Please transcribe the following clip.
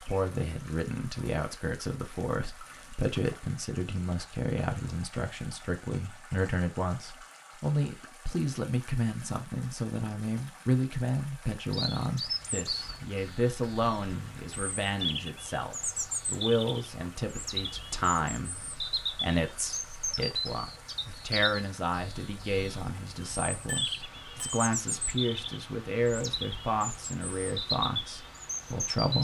Before they had ridden to the outskirts of the forest, Pedro had considered he must carry out his instructions strictly, and return at once. "Only, please let me command something, so that I may really command," Pedro went on. "This, yea, this alone is revenge itself. The will's antipathy to time, and it was. With terror in his eyes did he gaze on his disciple. His glances pierced as with arrows their thoughts and arrear thoughts, full trouble.